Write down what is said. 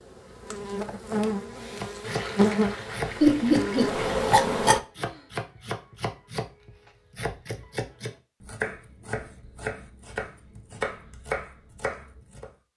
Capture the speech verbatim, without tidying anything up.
(no speech)